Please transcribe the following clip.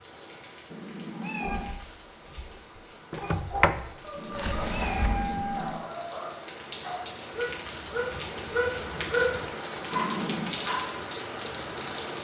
(no speech)